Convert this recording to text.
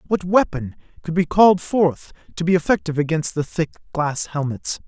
What weapon could be called forth to be effective against the thick glass helmets?